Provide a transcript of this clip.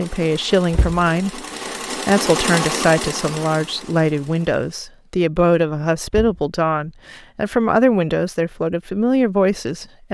pay a shilling for mine. Ansel turned aside to some large lighted windows, the abode of a hospitable dawn, and from other windows there floated familiar voices,